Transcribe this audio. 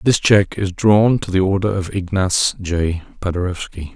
This check is drawn to the order of Ignaz J. Paderewski.